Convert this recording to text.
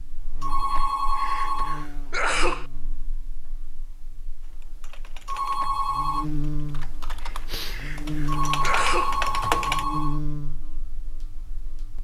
(no speech)